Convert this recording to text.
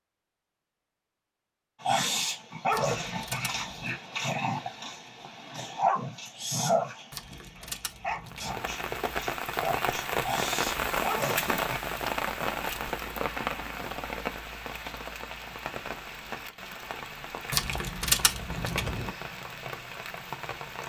(no speech)